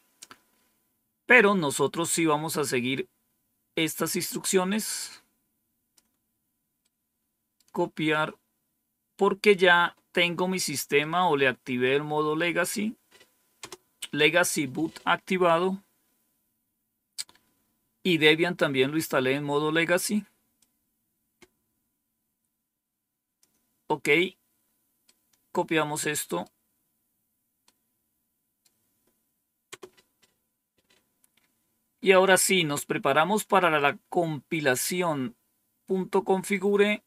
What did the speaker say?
Pero nosotros sí vamos a seguir estas instrucciones. Copiar, porque ya tengo mi sistema o le activé el modo Legacy. Legacy Boot activado. Y Debian también lo instalé en modo Legacy. Ok. Copiamos esto. Y ahora sí, nos preparamos para la compilación .configure.